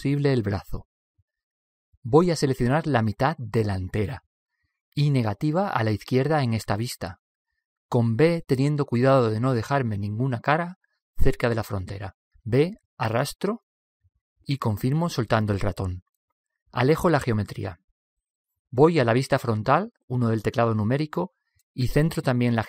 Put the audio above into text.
posible el brazo. Voy a seleccionar la mitad delantera y negativa a la izquierda en esta vista, con B teniendo cuidado de no dejarme ninguna cara cerca de la frontera. B, arrastro y confirmo soltando el ratón. Alejo la geometría. Voy a la vista frontal, 1 del teclado numérico, y centro también la